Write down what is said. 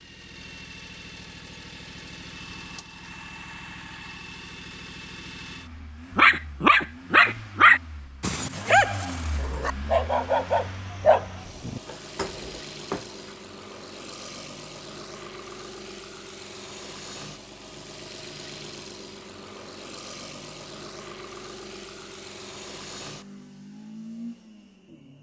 (no speech)